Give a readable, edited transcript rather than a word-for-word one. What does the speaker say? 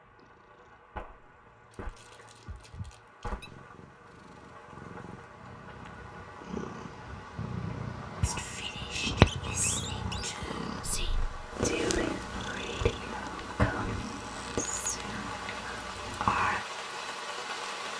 (no speech)